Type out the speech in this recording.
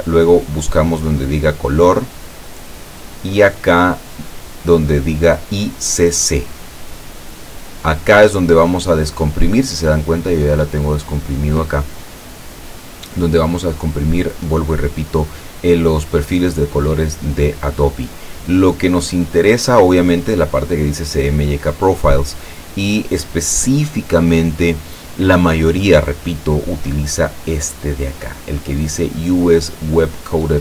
luego buscamos donde diga color y acá donde diga ICC. Acá es donde vamos a descomprimir. Si se dan cuenta, yo ya la tengo descomprimido acá, donde vamos a descomprimir, vuelvo y repito, los perfiles de colores de Adobe. Lo que nos interesa obviamente es la parte que dice CMYK Profiles, y específicamente la mayoría, repito, utiliza este de acá, el que dice US Web Coded